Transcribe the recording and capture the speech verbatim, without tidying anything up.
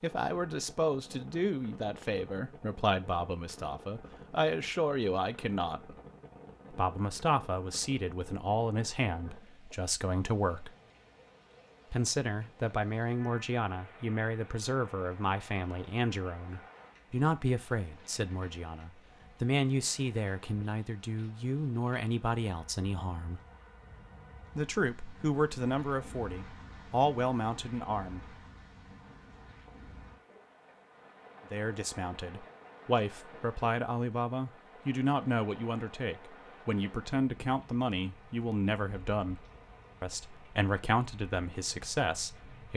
If I were disposed to do that favor, replied Baba Mustafa, I assure you I cannot. Baba Mustafa was seated with an awl in his hand, just going to work. Consider that by marrying Morgiana, you marry the preserver of my family and your own. Do not be afraid, said Morgiana. The man you see there can neither do you nor anybody else any harm. The troop, who were to the number of forty, all well mounted and armed, there dismounted. Wife, replied Ali Baba, you do not know what you undertake. When you pretend to count the money, you will never have done. And recounted to them his success,